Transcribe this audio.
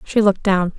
She looked down.